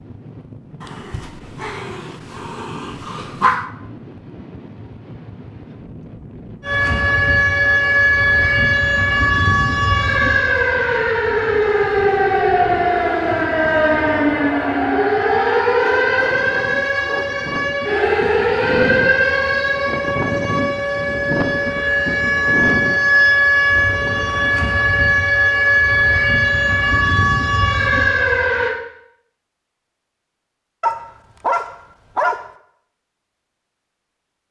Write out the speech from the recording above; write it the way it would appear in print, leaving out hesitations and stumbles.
(no speech)